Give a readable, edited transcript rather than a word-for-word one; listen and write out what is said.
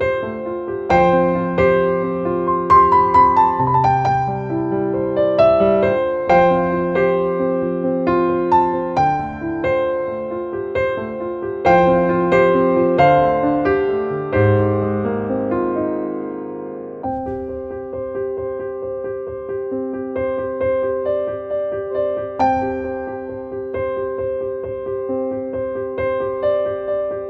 (no speech)